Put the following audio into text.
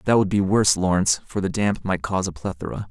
That would be worse, Lawrence, for the damp might cause a plethora.